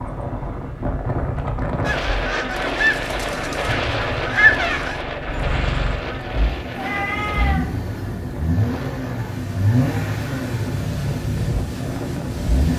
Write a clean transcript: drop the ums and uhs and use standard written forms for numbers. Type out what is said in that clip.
(no speech)